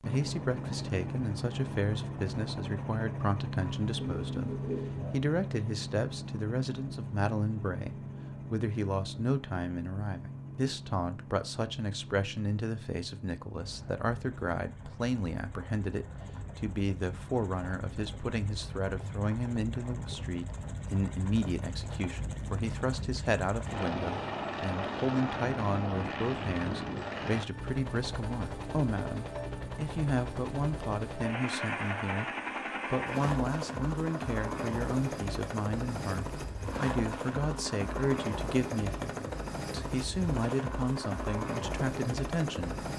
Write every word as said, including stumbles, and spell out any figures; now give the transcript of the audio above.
A hasty breakfast taken, and such affairs of business as required prompt attention disposed of, he directed his steps to the residence of Madeline Bray, whither he lost no time in arriving. This taunt brought such an expression into the face of Nicholas that Arthur Gride plainly apprehended it to be the forerunner of his putting his threat of throwing him into the street in immediate execution, for he thrust his head out of the window, and, holding tight on with both hands, raised a pretty brisk alarm. "Oh, madam, if you have but one thought of him who sent me here, but one last lingering care for your own peace of mind and heart, I do, for God's sake, urge you to give me a favor." He soon lighted upon something which attracted his attention,